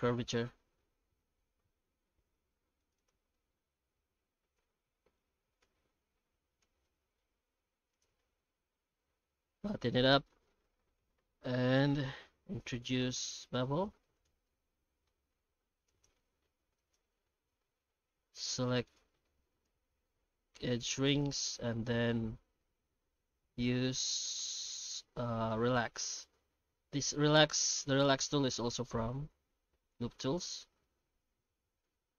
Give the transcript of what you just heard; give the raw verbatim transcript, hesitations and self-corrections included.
curvature. Button it up and introduce bevel. Select edge rings and then use uh, relax. This relax, the relax tool is also from Loop Tools.